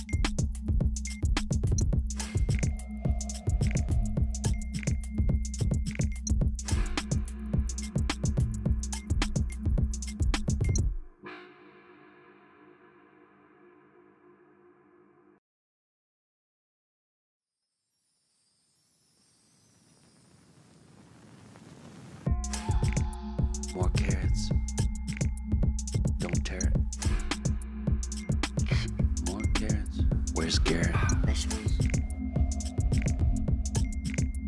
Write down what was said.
More carrots. Don't tear it. More carrots. Where's Garrett? Vegetables.